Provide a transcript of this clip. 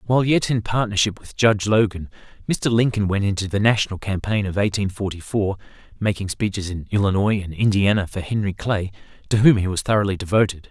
While yet in partnership with Judge Logan, Mr. Lincoln went into the national campaign of 1844, making speeches in Illinois and Indiana for Henry Clay, to whom he was thoroughly devoted.